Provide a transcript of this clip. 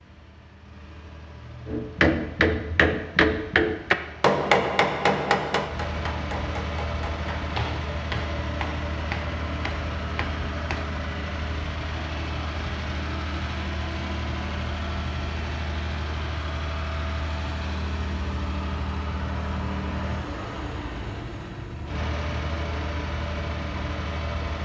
(no speech)